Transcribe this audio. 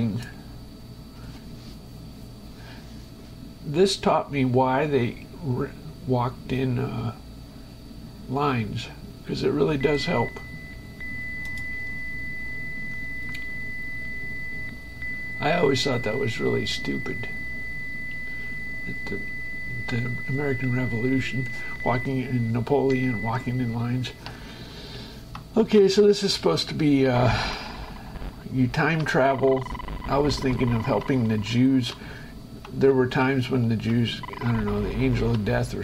This taught me why they walked in lines, because it really does help. I always thought that was really stupid. That the American Revolution, Napoleon walking in lines. Okay, so this is supposed to be you time travel. I was thinking of helping the Jews. There were times when the Jews, I don't know, the angel of death or